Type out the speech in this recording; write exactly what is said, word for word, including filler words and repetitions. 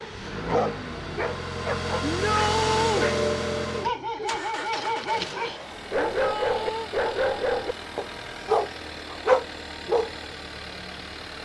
(no speech)